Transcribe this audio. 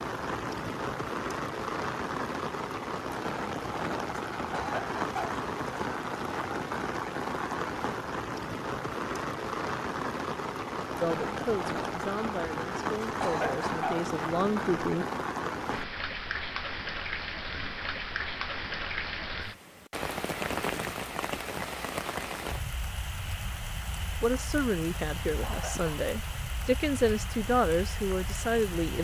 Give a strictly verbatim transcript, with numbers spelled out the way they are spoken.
Velvet coats are designed by masculine soldiers in the days of long pooping. What a sermon we had here last Sunday. Dickens and his two daughters, who were decidedly